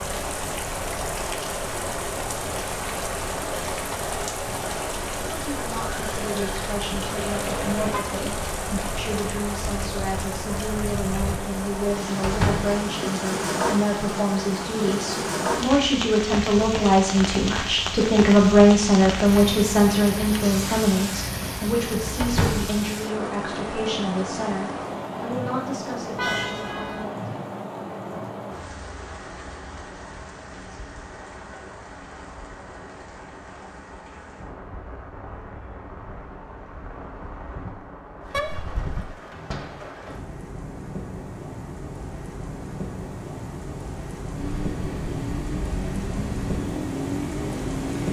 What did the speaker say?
Expression anthropomorphically and capture the dream sensor as a severely American who lives in a little brain chamber and there performs his duties. Nor should you attempt to localize him too much, to think of a brain center from which his center of influence emanates, and which would cease with the injury or extirpation of his center. I will not discuss the question of